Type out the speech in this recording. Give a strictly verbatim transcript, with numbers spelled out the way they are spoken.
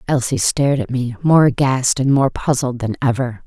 Elsie stared at me, more aghast and more puzzled than ever.